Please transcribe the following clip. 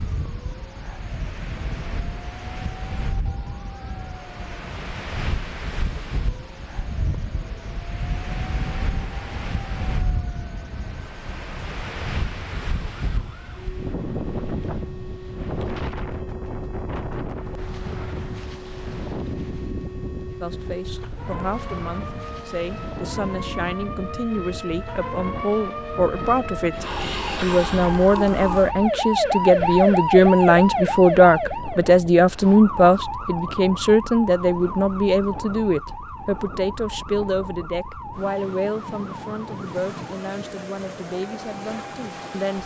Ghostface, for half the month, say the sun is shining continuously upon all or a part of it. He was now more than ever anxious to get beyond the German lines before dark, but as the afternoon passed, it became certain that they would not be able to do it. Her potatoes spilled over the deck, while a wail from the front of the boat announced that one of the babies had bumped too. Then